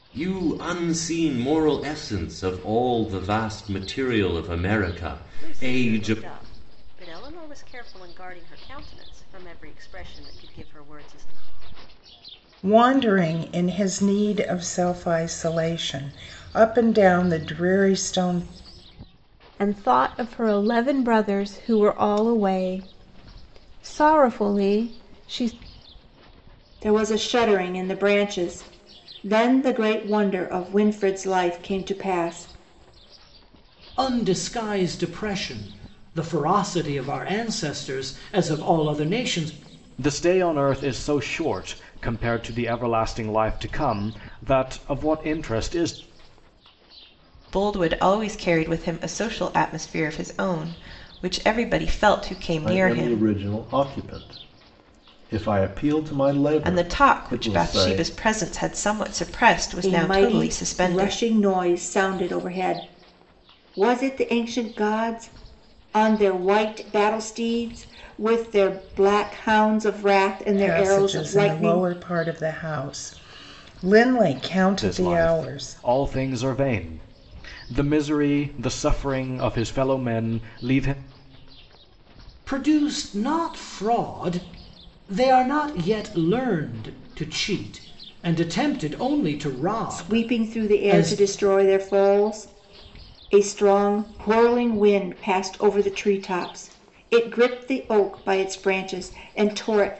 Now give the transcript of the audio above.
You unseen moral essence of all the vast material of America, age of... But Eleanor was careful in guarding her countenance from every expression that could give her words as... Wandering in his need of self-isolation, up and down the dreary stone... and thought of her 11 brothers who were all away. Sorrowfully, There was a shuddering in the branches. Then the great wonder of Winfried's life came to pass. Undisguised depression, the ferocity of our ancestors, as of all other nations. The stay on earth is so short, compared to the everlasting life to come, that of what interest is... Boldwood always carried with him a social atmosphere of his own, which everybody felt who came near him. I am the original occupant. If I appeal to my labor, and the talk which Bathsheba's presence had somewhat suppressed was now totally suspended. A rushing noise sounded overhead. Was it the ancient gods, on their white battle steeds, with their black hounds of wrath and their arrows of lightning? In the lower part of the house, Linley counted the hours. All things are vain. The misery, the suffering of his fellow men leave him... Produced not fraud. They are not yet learned to cheat, and attempted only to rob. Sweeping through the air to destroy their foes, a strong, whirling wind passed over the treetops. It gripped the oak by its branches and tore it